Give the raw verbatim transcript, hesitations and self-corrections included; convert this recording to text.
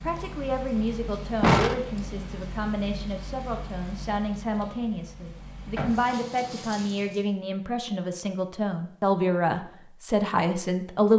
Practically every musical tone really consists of a combination of several tones sounding simultaneously, with a combined effect upon the ear giving the impression of a single tone. Elvira," said Hyacinth, a little